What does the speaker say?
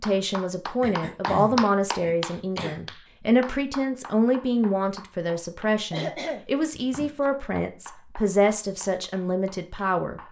was appointed of all the monasteries in England, and a pretence only being wanted for their suppression, it was easy for a prince, possessed of such unlimited power,